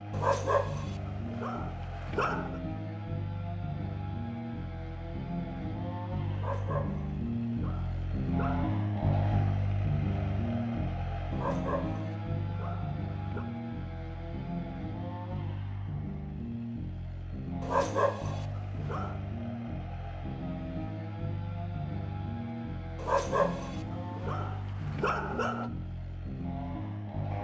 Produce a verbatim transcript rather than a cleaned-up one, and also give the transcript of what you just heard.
(no speech)